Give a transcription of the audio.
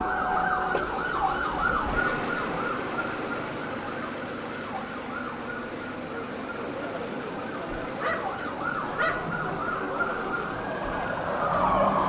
(no speech)